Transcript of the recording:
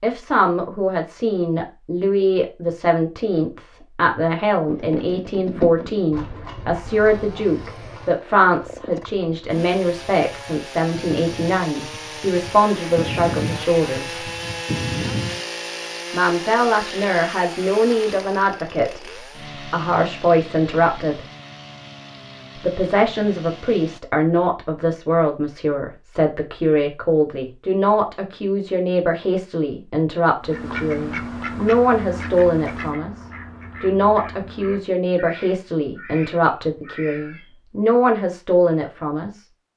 if some who had seen Louis XVII at the helm in 1814 assured the Duke that France had changed in many respects since 1789, he responded with a shrug of his shoulders. Mademoiselle Lacheneur has no need of an advocate, a harsh voice interrupted. The possessions of a priest are not of this world, monsieur, said the curé coldly. Do not accuse your neighbour hastily, interrupted the curé. No one has stolen it from us. Do not accuse your neighbour hastily, interrupted the curé. No one has stolen it from us.